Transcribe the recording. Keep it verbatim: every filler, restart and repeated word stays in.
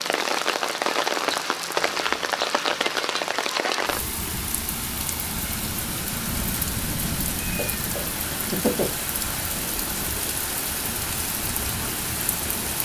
(no speech)